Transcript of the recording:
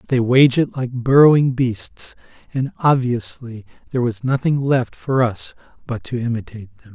They wage it like burrowing beasts, and obviously there was nothing left for us but to imitate them.